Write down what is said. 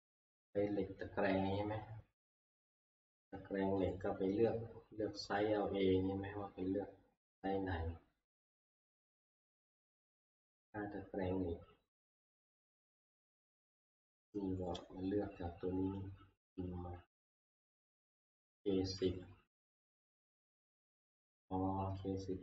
ไปเหล็กตะแกรงใช่ไหมตะแกรงเหล็กก็ไปเลือกไซส์เอาเองใช่ไหมว่าไปเลือกไซส์ไหนถ้าตะแกรงเหล็กนี่ก็มาเลือกจากตัวนี้มา K10 K10